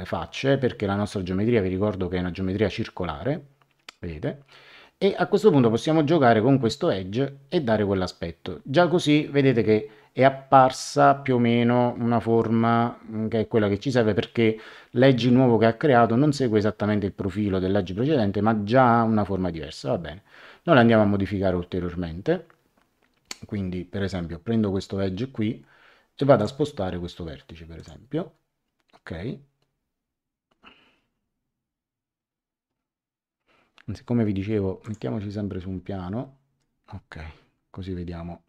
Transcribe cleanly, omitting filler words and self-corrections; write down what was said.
facce, perché la nostra geometria, vi ricordo che è una geometria circolare, vedete? E a questo punto possiamo giocare con questo edge e dare quell'aspetto. Già così vedete che è apparsa più o meno una forma che è quella che ci serve, perché l'edge nuovo che ha creato non segue esattamente il profilo dell'edge precedente, ma già una forma diversa. Va bene, noi la andiamo a modificare ulteriormente, quindi per esempio prendo questo edge qui e vado a spostare questo vertice, per esempio, ok? Siccome vi dicevo, mettiamoci sempre su un piano, ok, così vediamo